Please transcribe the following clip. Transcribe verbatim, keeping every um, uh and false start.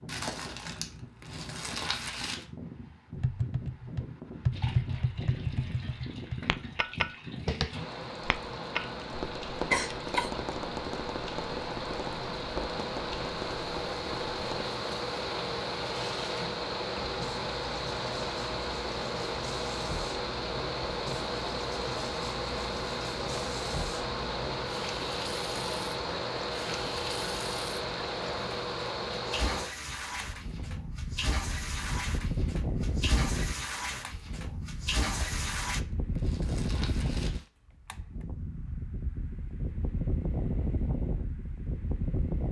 (no speech)